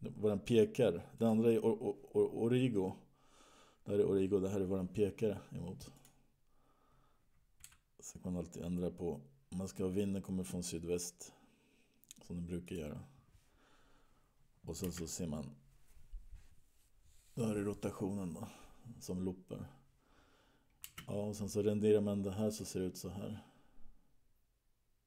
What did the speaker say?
vad den pekar. Den andra är origo. Det här är origo, det här är vad den pekar emot. Så kan man alltid ändra på. Man ska ha vinden kommer från sydväst, som den brukar göra. Och sen så ser man, då är det rotationen då, som loopar. Ja, och sen så renderar man det här, så ser det ut så här.